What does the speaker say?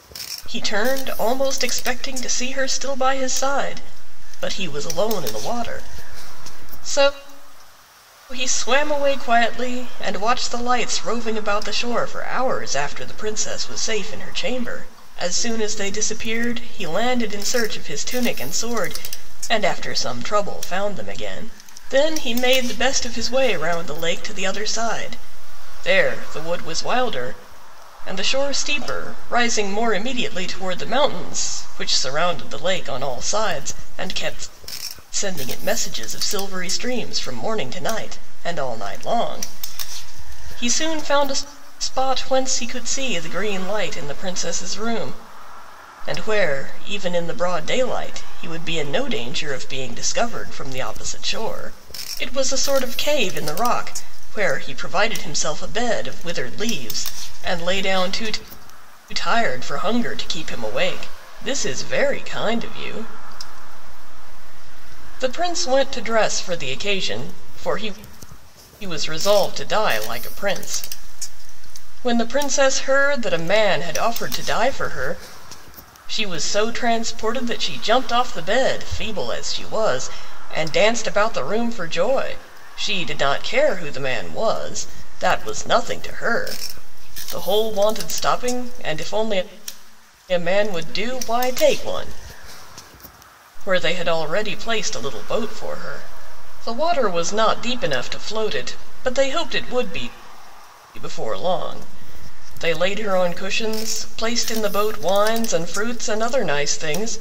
He turned, almost expecting to see her still by his side, but he was alone in the water. So he swam away quietly and watched the lights roving about the shore for hours after the Princess was safe in her chamber. As soon as they disappeared, he landed in search of his tunic and sword, and after some trouble found them again. Then he made the best of his way around the lake to the other side. There the wood was wilder, and the shore steeper, rising more immediately toward the mountains, which surrounded the lake on all sides, and kept sending it messages of silvery streams from morning to night, and all night long. He soon found a spot whence he could see the green light in the Princess's room, and where, even in the broad daylight, he would be in no danger of being discovered from the opposite shore. It was a sort of cave in the rock, where he provided himself a bed of withered leaves, and lay down too tired for hunger to keep him awake. "This is very kind of you." The Prince went to dress for the occasion, for he was resolved to die like a prince. When the Princess heard that a man had offered to die for her, she was so transported that she jumped off the bed, feeble as she was, and danced about the room for joy. She did not care who the man was. That was nothing to her. The hole wanted stopping, and if only a man would do, why, take one, where they had already placed a little boat for her. The water was not deep enough to float it, but they hoped it would be before long. They laid her on cushions, placed in the boat wines and fruits and other nice things,